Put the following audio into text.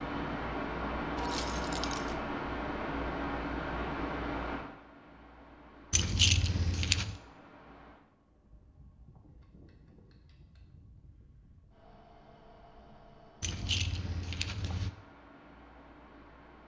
(no speech)